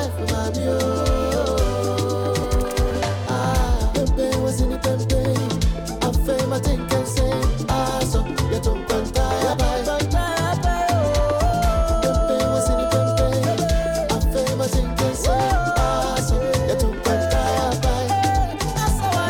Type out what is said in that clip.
(no speech)